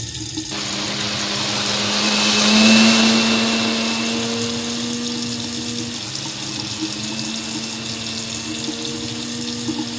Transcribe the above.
(no speech)